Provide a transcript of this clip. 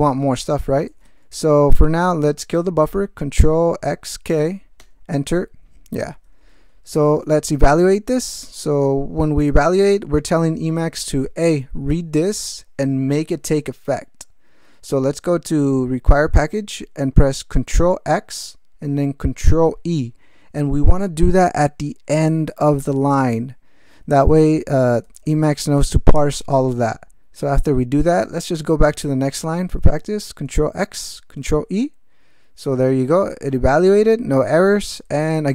want more stuff, right? So for now, let's kill the buffer. Control XK, enter. Yeah. So let's evaluate this. So when we evaluate, we're telling Emacs to read this and make it take effect. So let's go to require package and press Control X and then Control E. And we want to do that at the end of the line. That way Emacs knows to parse all of that. So after we do that, let's just go back to the next line for practice. Control X, Control E. So there you go. It evaluated, no errors, and